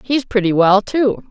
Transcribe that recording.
He's pretty well, too.